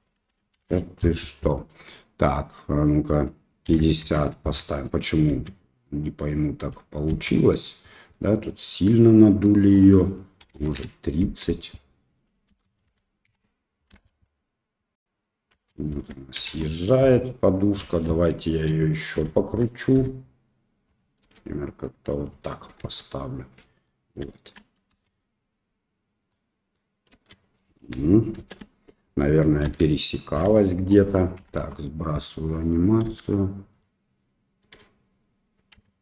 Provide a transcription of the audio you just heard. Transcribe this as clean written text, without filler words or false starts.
Это ты что? Так, ну-ка, 50 поставим. Почему? Не пойму, так получилось. Да, тут сильно надули ее. Может, 30. Вот она съезжает, подушка. Давайте я ее еще покручу. Например, как-то вот так поставлю. Вот. Наверное, пересекалась где-то. Так, сбрасываю анимацию.